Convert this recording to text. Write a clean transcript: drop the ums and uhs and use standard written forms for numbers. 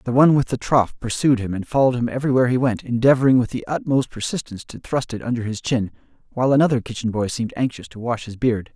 The one with the trough pursued him and followed him everywhere he went, endeavoring with the utmost persistence to thrust it under his chin, while another kitchen boy seemed anxious to wash his beard.